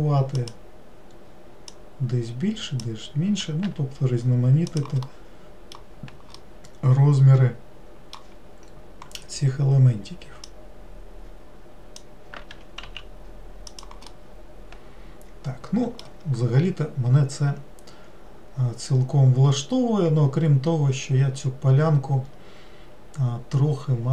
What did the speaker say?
плати. Десь більше, десь менше, ну, тобто різноманітнити розміри цих елементиків. Так, ну, взагалі-то мене це цілком влаштовує, але окрім того, що я цю полянку трохи